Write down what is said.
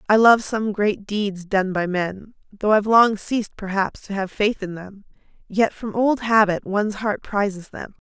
I love some great deeds done by men, though I've long ceased perhaps to have faith in them. Yet from old habit one's heart prizes them.